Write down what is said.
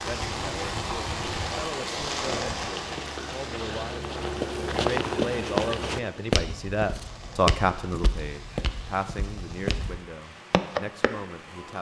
Great plays all over camp. Anybody can see that. Saw Captain Little Page passing the nearest window. Next moment, he tapped